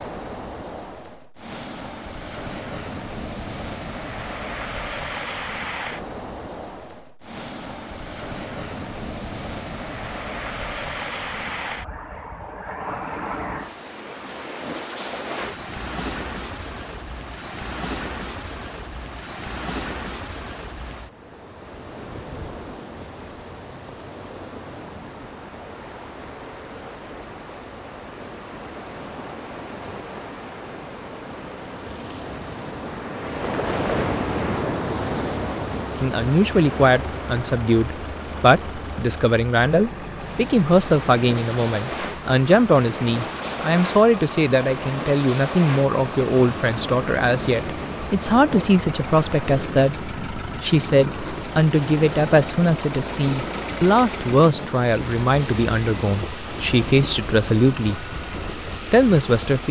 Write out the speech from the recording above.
Unusually quiet and subdued. But, discovering Randall, picking herself again in a moment, and jumped on his knee. I am sorry to say that I can tell you nothing more of your old friend's daughter as yet. It's hard to see such a prospect as that, she said, and to give it up as soon as it is seen. The last worst trial remained to be undergone. She faced it resolutely. Tell Miss Westerfield